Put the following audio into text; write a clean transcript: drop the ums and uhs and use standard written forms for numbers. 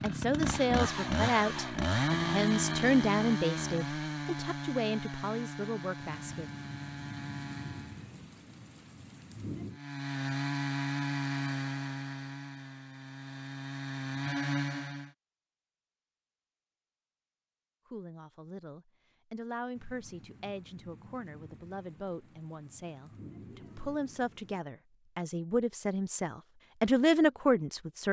And so the sails were put out, and the hens turned down and basted, and tucked away into Polly's little work basket. Cooling off a little, and allowing Percy to edge into a corner with the beloved boat and one sail, to pull himself together as he would have said himself, and to live in accordance with certain